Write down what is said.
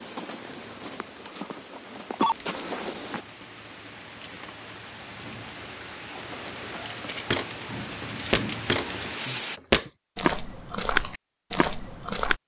(no speech)